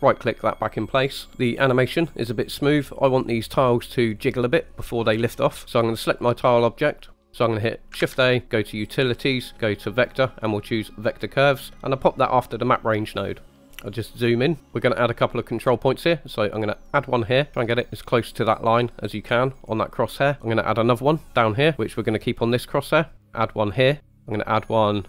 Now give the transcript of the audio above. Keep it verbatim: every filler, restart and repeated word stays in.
right click that back in place. The animation is a bit smooth. I want these tiles to jiggle a bit before they lift off, so I'm going to select my tile object. So I'm going to hit Shift A, go to Utilities, go to Vector, and we'll choose Vector Curves, and I'll pop that after the map range node. I'll just zoom in. We're going to add a couple of control points here, so I'm going to add one here, try and get it as close to that line as you can on that crosshair. I'm going to add another one down here, which we're going to keep on this crosshair. Add one here. I'm going to add one